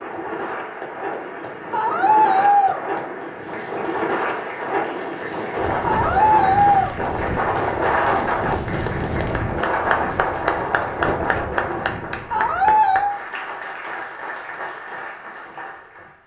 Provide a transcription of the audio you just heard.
(no speech)